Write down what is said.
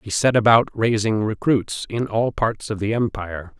He set about raising recruits in all parts of the empire,